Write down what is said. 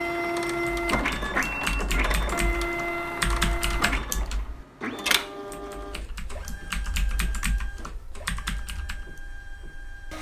(no speech)